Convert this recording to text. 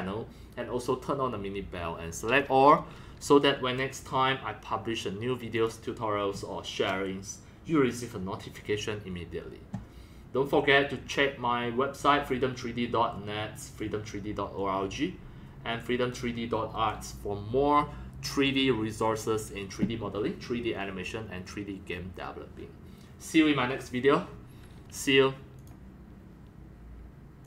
channel, and also turn on the mini bell and select all, so that when next time I publish a new videos, tutorials or sharings, you receive a notification immediately. Don't forget to check my website freedom3d.net, freedom3d.org, and freedom3d.art for more 3D resources in 3D modeling, 3D animation, and 3D game developing. See you in my next video. See you.